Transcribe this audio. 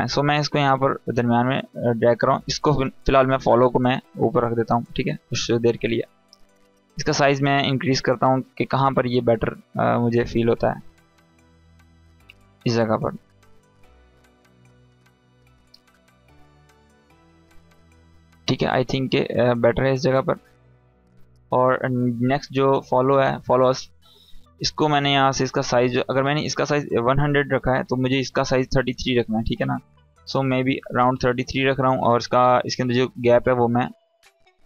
सो मैं इसको यहाँ पर दरमियान में ड्रैग कर रहा हूँ। इसको फिलहाल मैं फॉलो को मैं ऊपर रख देता हूँ, ठीक है, कुछ देर के लिए। इसका साइज़ मैं इंक्रीज़ करता हूँ कि कहाँ पर ये बेटर मुझे फील होता है, इस जगह पर। ठीक है, आई थिंक के बेटर है इस जगह पर। और नेक्स्ट जो फॉलो है, फॉलोअर्स, इसको मैंने यहाँ से इसका साइज़, अगर मैंने इसका साइज़ 100 रखा है तो मुझे इसका साइज़ 33 रखना है, ठीक है ना। सो मैं भी अराउंड 33 रख रहा हूँ और इसके अंदर जो गैप है वो मैं